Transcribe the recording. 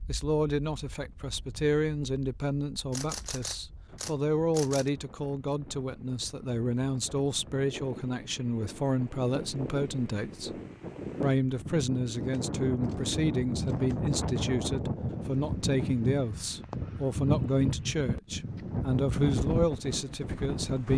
This law did not affect Presbyterians, Independents or Baptists, for they were all ready to call God to witness that they renounced all spiritual connection with foreign prelates and potentates, framed of prisoners against whom proceedings had been instituted for not taking the oaths, or for not going to church, and of whose loyalty certificates had been